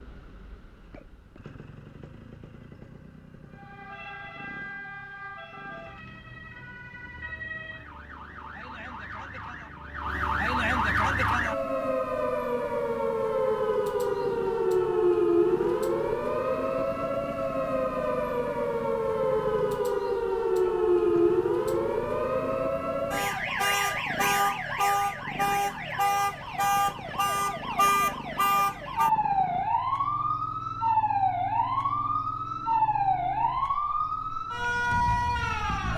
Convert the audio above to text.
(no speech)